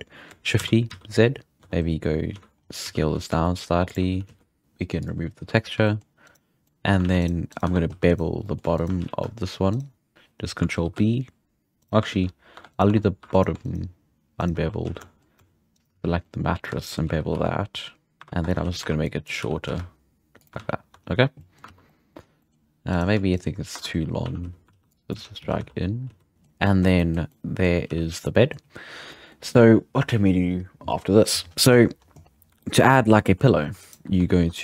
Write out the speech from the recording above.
Shifty Z. Maybe go scale this down slightly. We can remove the texture. And then I'm going to bevel the bottom of this one. Just Control B. Actually, I'll do the bottom unbeveled. Select the mattress and bevel that. And then I'm just going to make it shorter. Like that. Okay? Maybe I think it's too long. Let's just drag in. And then there is the bed. So what can we do after this? So to add like a pillow, you're going